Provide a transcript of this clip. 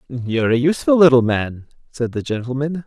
"You're a useful little man," said the gentleman.